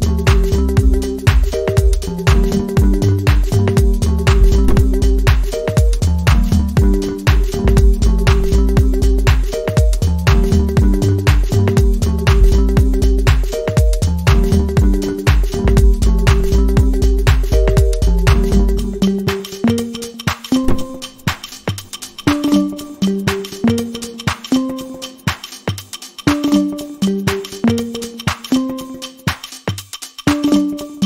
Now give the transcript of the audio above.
(no speech)